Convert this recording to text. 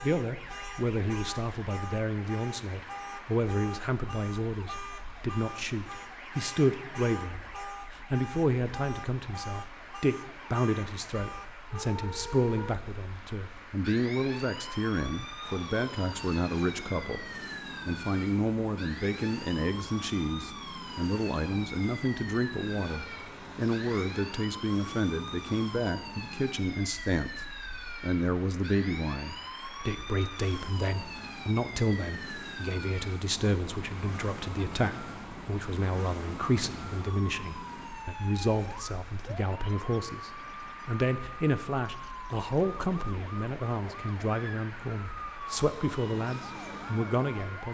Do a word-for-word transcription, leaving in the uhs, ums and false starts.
The other, whether he was startled by the daring of the onslaught, or whether he was hampered by his orders, did not shoot. He stood wavering, and before he had time to come to himself, Dick bounded at his throat and sent him sprawling backward on the turf. And being a little vexed herein, for the Badcocks were not a rich couple, and finding no more than bacon and eggs and cheese, and little items, and nothing to drink but water, in a word, their taste being offended, they came back to the kitchen and stamped, and there was the baby wine. Dick breathed deep, and then, and not till then, he gave ear to the disturbance which had interrupted the attack, and which was now rather increasing than diminishing, and resolved itself into the galloping of horses. And then, in a flash, the whole company of men-at-arms came driving round the corner, swept before the lads, and were gone again upon